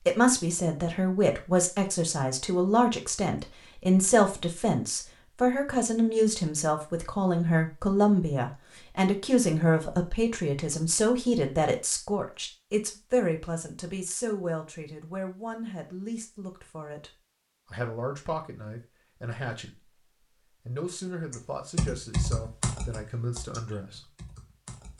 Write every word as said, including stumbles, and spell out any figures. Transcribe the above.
It must be said that her wit was exercised to a large extent in self-defense, for her cousin amused himself with calling her Columbia, and accusing her of a patriotism so heated that it scorched. It's very pleasant to be so well treated where one had least looked for it. I had a large pocket knife and a hatchet, and no sooner had the thought suggested itself than I commenced to undress.